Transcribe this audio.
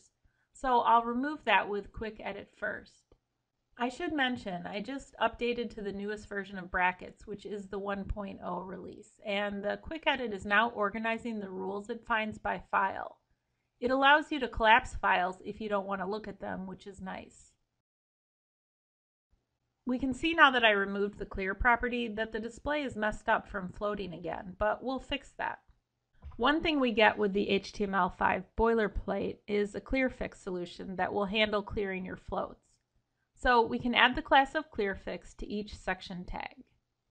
So I'll remove that with Quick Edit first. I should mention, I just updated to the newest version of Brackets, which is the 1.0 release, and the Quick Edit is now organizing the rules it finds by file. It allows you to collapse files if you don't want to look at them, which is nice. We can see now that I removed the clear property that the display is messed up from floating again, but we'll fix that. One thing we get with the HTML5 boilerplate is a ClearFix solution that will handle clearing your floats. So we can add the class of ClearFix to each section tag.